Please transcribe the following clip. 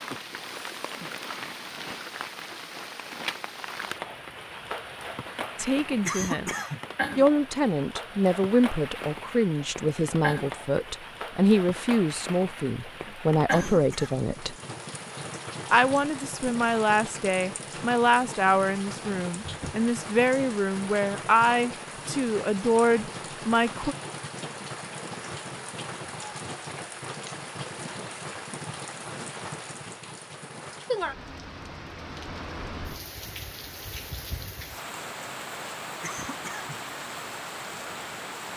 Taken to him. Young Tennant never whimpered or cringed with his mangled foot, and he refused morphine when I operated on it. I wanted to spend my last day, my last hour in this very room where I, too, adored my